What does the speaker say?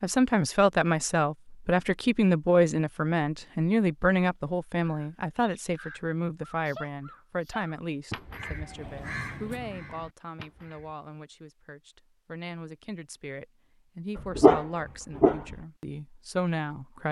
I've sometimes felt that myself, but after keeping the boys in a ferment and nearly burning up the whole family, I thought it safer to remove the firebrand, for a time at least, said Mr. Bear. Hooray, bawled Tommy from the wall on which he was perched, for Nan was a kindred spirit, and he foresaw larks in the future. So now, cried